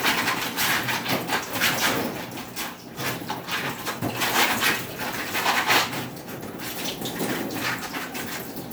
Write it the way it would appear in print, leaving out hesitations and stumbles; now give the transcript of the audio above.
(no speech)